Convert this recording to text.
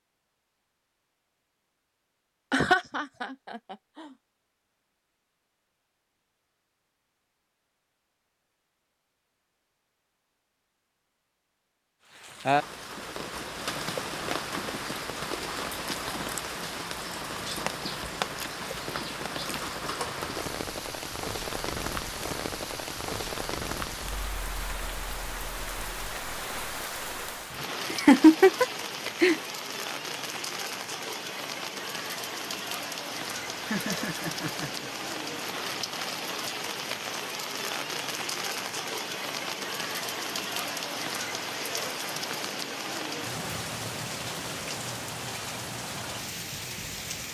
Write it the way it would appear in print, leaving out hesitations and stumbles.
Uh,